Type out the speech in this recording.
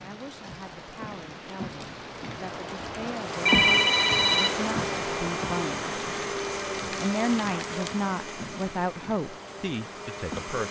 I wish I had the power to tell you that the despair of their life was not being funny, and their night was not without hope. He, to take a person